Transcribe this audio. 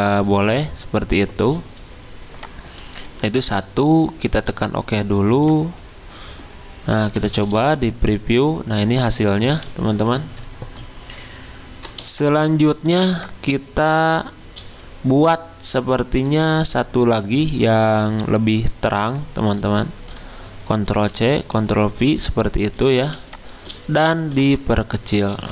boleh seperti itu. Nah, itu satu, kita tekan OK dulu. Nah, kita coba di preview. Nah, ini hasilnya teman-teman. Selanjutnya kita buat sepertinya satu lagi yang lebih terang teman-teman. Ctrl C, Ctrl V seperti itu ya, dan diperkecil.